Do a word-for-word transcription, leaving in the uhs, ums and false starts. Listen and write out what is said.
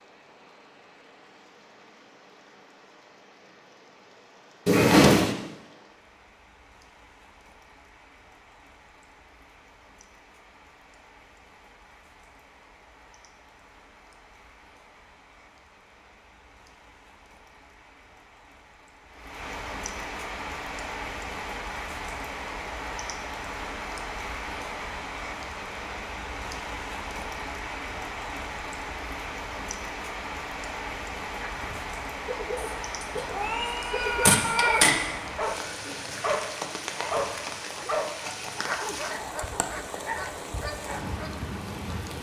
(no speech)